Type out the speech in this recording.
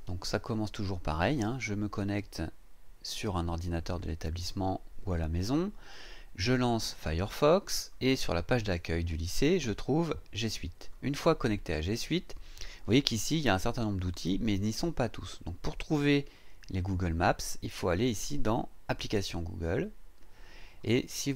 Donc ça commence toujours pareil, hein. Je me connecte sur un ordinateur de l'établissement ou à la maison, je lance Firefox et sur la page d'accueil du lycée, je trouve G Suite. Une fois connecté à G Suite, vous voyez qu'ici il y a un certain nombre d'outils, mais ils n'y sont pas tous. Donc pour trouver les Google Maps, il faut aller ici dans Applications Google. Et si